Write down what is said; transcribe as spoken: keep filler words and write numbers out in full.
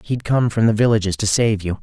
He'd come from the villages to save you.